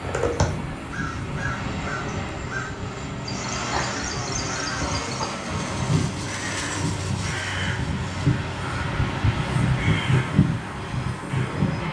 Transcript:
(no speech)